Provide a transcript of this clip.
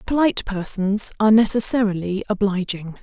Polite persons are necessarily obliging.